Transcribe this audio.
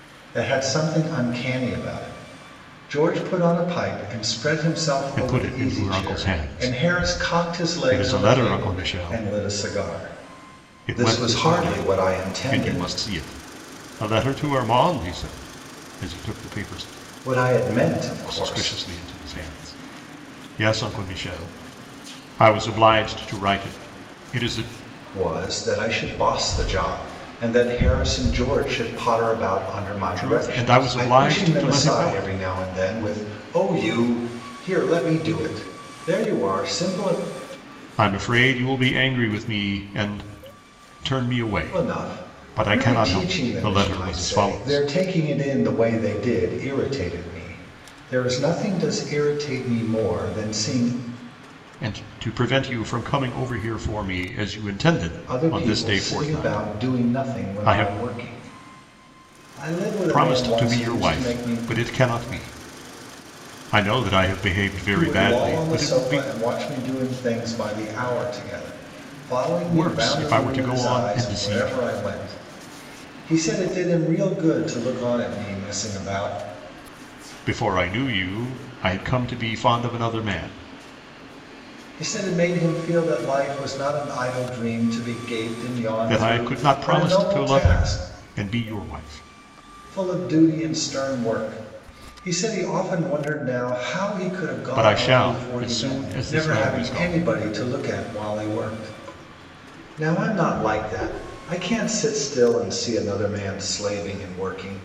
that had something uncanny about it. George put on a pipe and spread himself over the easy chair, and Harris cocked his legs on the table and lit a cigar. This was hardly what I intended. And you must see it. A letter to Armand, he said, as he took the papers. What I had meant, of course. Suspiciously into his hands. Yes, Uncle Michel. I was obliged to write it. It is a... was that I should boss the job, and that Harris and George should potter about under my direction. And I was obliged to let him aside every now and then with, "Oh, you, here, let me do it. There you are, simple." I'm afraid you will be angry with me and turn me away. Well, enough. But I cannot help it. The letter was as follows. Their taking it in the way they did irritated me. There is nothing does irritate me more than seeing... And to prevent you from coming over here for me as you intended on this day fortnight. About doing nothing when I am working. I live with promised to be your wife, but it cannot be. I know that I have behaved very badly, but it would be and watch me doing things by the hour together, following worse if I were to go on and deceive wherever I went. He said it did him real good to look on at me messing about. Before I knew you, I had come to be fond of another man. He said it made him feel that life was not an idle dream to be gaped and yawned. That I could not promise to love him and be your wife. Full of duty and stern work. He said he often wondered now how he could have gone. But I shall, as soon as this never having anybody to look at while he worked. Now I'm not like that. I can't sit still and see another man slaving and working.